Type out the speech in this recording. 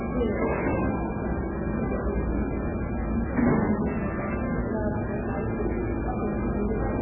(no speech)